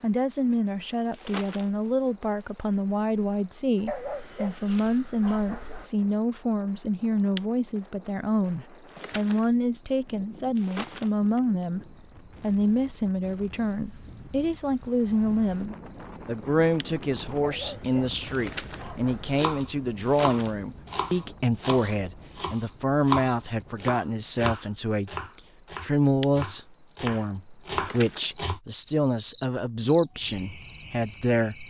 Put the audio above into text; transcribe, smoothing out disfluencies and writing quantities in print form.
A dozen men are shut up together in a little bark upon the wide, wide sea, and for months and months see no forms and hear no voices but their own. And one is taken suddenly from among them, and they miss him at every turn. It is like losing a limb. The groom took his horse in the street, and he came into the drawing room, cheek and forehead, and the firm mouth had forgotten itself into a tremulous form, which the stillness of absorption had there